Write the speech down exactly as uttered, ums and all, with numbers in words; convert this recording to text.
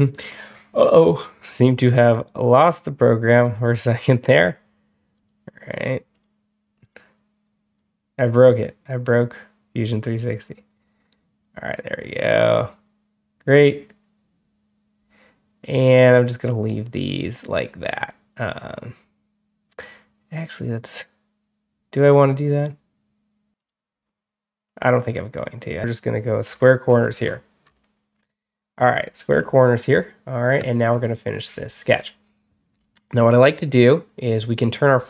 Uh-oh, seem to have lost the program for a second there. All right. I broke it. I broke Fusion three sixty. All right, there we go. Great. And I'm just going to leave these like that. Um, actually, let's... Do I want to do that? I don't think I'm going to. I'm just going to go with square corners here. All right, square corners here. All right, and now we're going to finish this sketch. Now what I like to do is we can turn our